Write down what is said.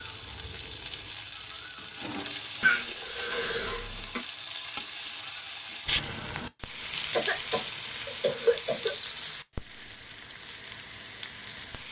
(no speech)